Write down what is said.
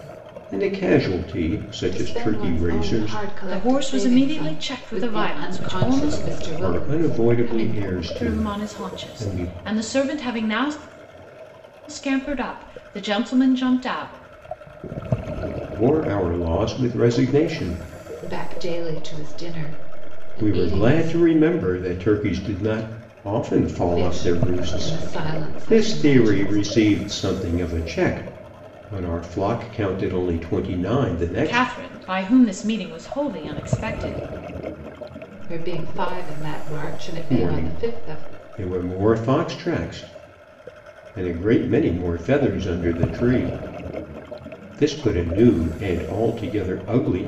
and a casualty, such as turkey racers. The horse was immediately checked with a violence which almost are unavoidably heirs threw him on his haunches. And the servant having now scampered up, the gentleman jumped out. Bore our loss with resignation. Back daily to his dinner. We were glad to remember that turkeys did not often fall off their roosts. This theory received something of a check when our flock counted only 29 the next. Catherine, by whom this meeting was wholly unexpected. There being 5 in that march, and it being on the 5th of... There were more fox tracks, and a great many more feathers under the tree. This put a new and altogether ugly